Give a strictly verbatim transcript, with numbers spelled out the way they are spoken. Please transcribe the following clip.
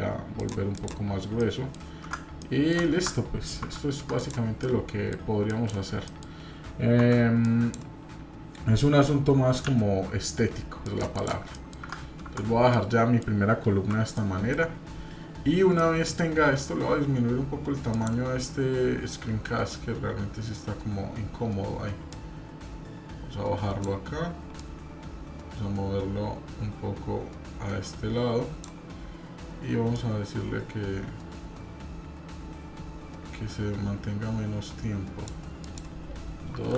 a volver un poco más grueso y listo. Pues esto es básicamente lo que podríamos hacer. eh, es un asunto más como estético, es la palabra. Entonces voy a dejar ya mi primera columna de esta manera, y una vez tenga esto le voy a disminuir un poco el tamaño a este screencast, que realmente sí está como incómodo ahí. Vamos a bajarlo acá, vamos a moverlo un poco a este lado y vamos a decirle que que se mantenga menos tiempo.